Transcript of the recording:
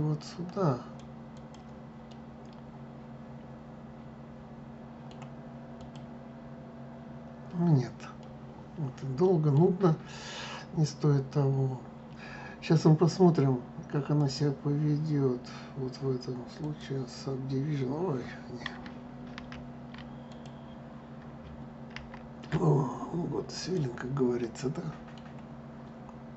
Вот сюда. Нет. Это долго, нудно. Не стоит того. Сейчас мы посмотрим, как она себя поведет. Вот в этом случае Subdivision. Ой, нет. О, вот свилинг, как говорится, да.